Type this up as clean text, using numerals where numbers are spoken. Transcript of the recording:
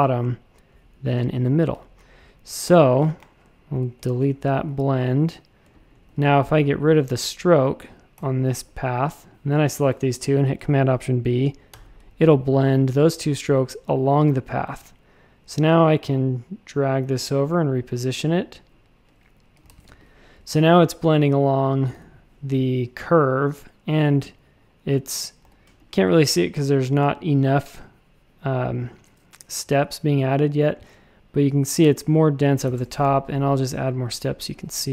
bottom than in the middle. So we'll delete that blend. Now if I get rid of the stroke on this path, and then I select these two and hit Command Option B, it'll blend those two strokes along the path. So now I can drag this over and reposition it. So now it's blending along the curve, and it's can't really see it because there's not enough steps being added yet, but you can see it's more dense up at the top, and I'll just add more steps so you can see.